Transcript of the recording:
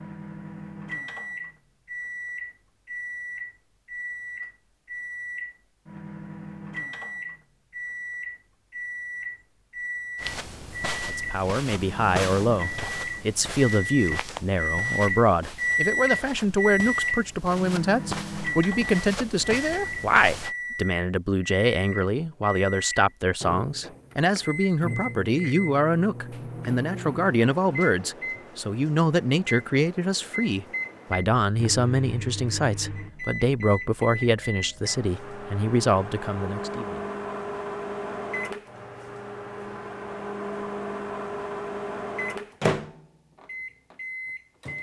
Its power may be high or low. Its field of view, narrow or broad. If it were the fashion to wear nooks perched upon women's hats, would you be contented to stay there? Why? Demanded a blue jay angrily, while the others stopped their songs. And as for being her property, you are a nook, and the natural guardian of all birds, so you know that nature created us free. By dawn, he saw many interesting sights, but day broke before he had finished the city, and he resolved to come the next evening.